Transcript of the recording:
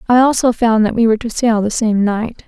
I also found that we were to sail the same night.